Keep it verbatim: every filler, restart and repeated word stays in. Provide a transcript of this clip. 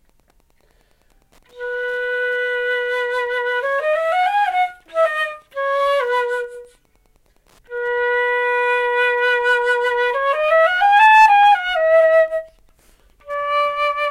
(no speech)